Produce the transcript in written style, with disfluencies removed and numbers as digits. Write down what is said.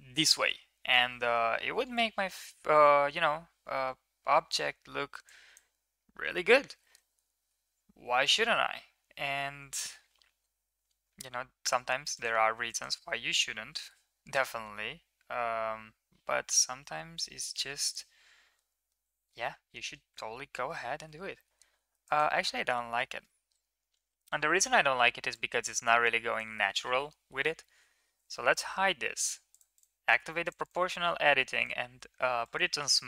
this way, and it would make my object look really good. Why shouldn't I? And sometimes there are reasons why you shouldn't, definitely, but sometimes it's just, yeah, you should totally go ahead and do it. Actually, I don't like it, and the reason I don't like it is because it's not really going natural with it. So let's hide this, activate the proportional editing, and put it on